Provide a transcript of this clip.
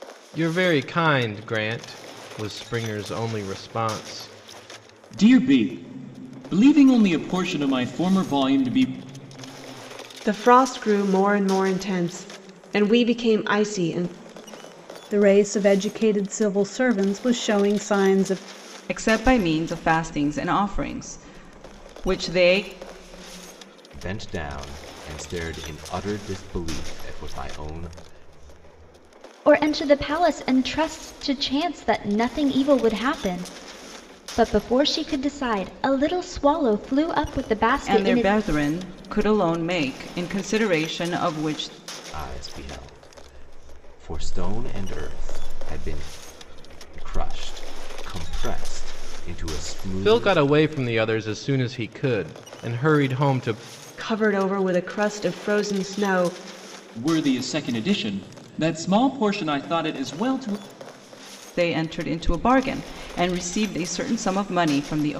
"You're very kind, Grant," was Springer's only response. "Dear B, believing only a portion of my former volume to be..." The frost grew more and more intense, and we became icy, and the race of educated civil servants was showing signs of... except by means of fastings and offerings, which they... bent down and stared in utter disbelief at what my own... or enter the palace and trust to chance that nothing evil would happen. But before she could decide, a little swallow flew up with the basket, and their brethren could alone make, in consideration of which eyes beheld. For stone and earth had been crushed, compressed into a smooth... Phil got away from the others as soon as he could, and hurried home to... covered over with a crust of frozen snow. Worthy a second edition, that small portion I thought it as well to... They entered into a bargain, and received a certain sum of money from the...